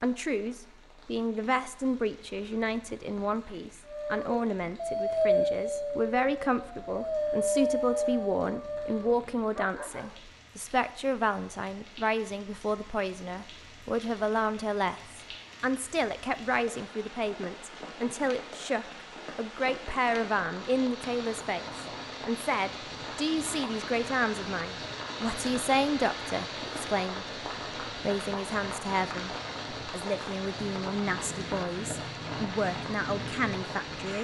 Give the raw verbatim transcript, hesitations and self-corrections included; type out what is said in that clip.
and trews, being the vest and breeches united in one piece and ornamented with fringes, were very comfortable and suitable to be worn in walking or dancing. The spectre of Valentine, rising before the poisoner, would have alarmed her less, and still it kept rising through the pavement, until it shook a great pair of arms in the tailor's face, and said, "Do you see these great arms of mine?" "What are you saying, doctor?" he exclaimed, raising his hands to heaven. "As little with you and your nasty boys, and work in that old canning factory."